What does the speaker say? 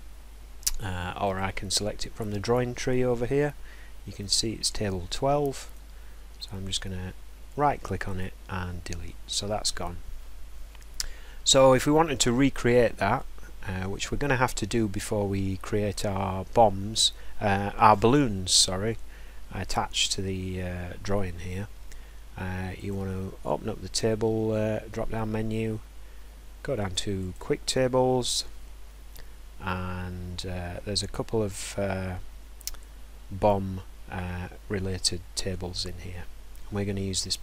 or I can select it from the drawing tree over here. You can see it's table 12, so I'm just going to right click on it and delete. So that's gone. So if we wanted to recreate that, which we're going to have to do before we create our balloons, attached to the drawing here, you want to open up the table drop down menu, go down to quick tables, and there's a couple of BOM related tables in here. We're going to use this